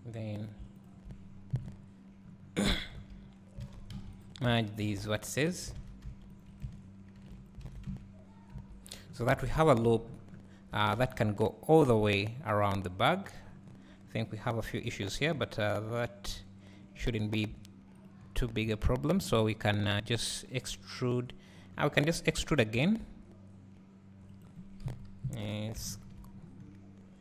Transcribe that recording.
then merge these vertices so that we have a loop that can go all the way around the bug. I think we have a few issues here, but that shouldn't be too big a problem. So we can just extrude. We can just extrude again. Yes.